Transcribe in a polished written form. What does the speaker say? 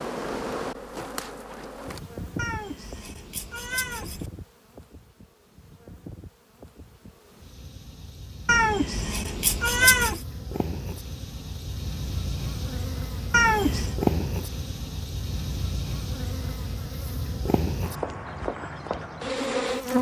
(no speech)